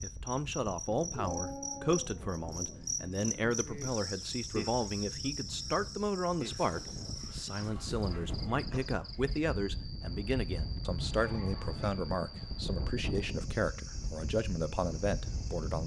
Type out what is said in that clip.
If Tom shut off all power, coasted for a moment, and then ere the propeller had ceased revolving, if he could start the motor on the spark, the silent cylinders might pick up with the others and begin again. Some startlingly profound remark, some appreciation of character, or a judgment upon an event bordered on